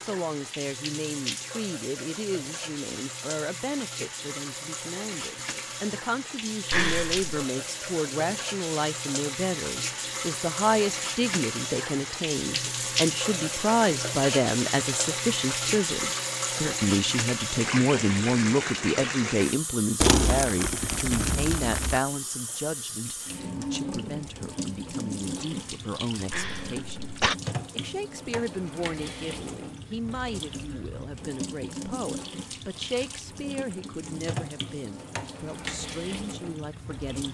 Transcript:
So long as they are humanely treated, it remains for a benefit for them to be commanded. And the contribution their labor makes toward rational life in their betters is the highest dignity they can attain, and should be prized by them as a sufficient privilege. Certainly she had to take more than one look at the everyday implements she carried to retain that balance of judgment which should prevent her from becoming the dupe of her own expectations. If Shakespeare had been born in Italy, he might, if you will, have been a great poet, but Shakespeare he could never have been. Felt strangely like forgetting